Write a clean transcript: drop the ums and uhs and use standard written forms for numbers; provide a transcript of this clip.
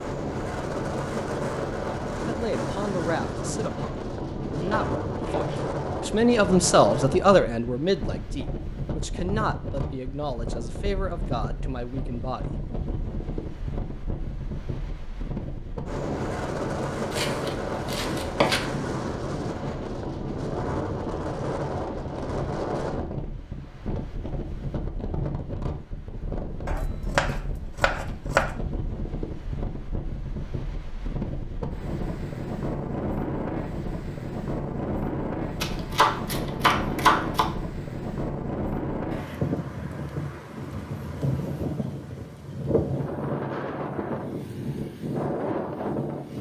That lay upon the raft to sit upon, and not one foot, which many of themselves at the other end were mid-leg deep, which cannot but be acknowledged as a favor of God to my weakened body.